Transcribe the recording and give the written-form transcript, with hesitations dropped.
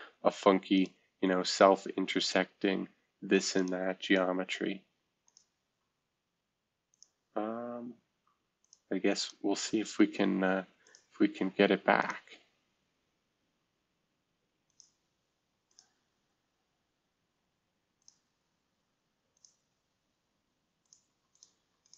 a funky, self-intersecting this and that geometry. I guess we'll see if we can get it back.